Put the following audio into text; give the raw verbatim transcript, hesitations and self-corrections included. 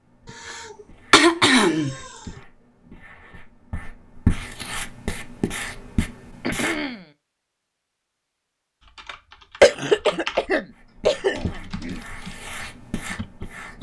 (no speech)